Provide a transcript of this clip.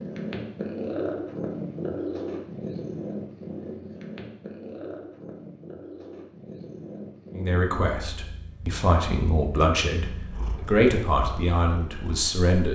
Their request, fighting or bloodshed, the greater part of the island was surrendered.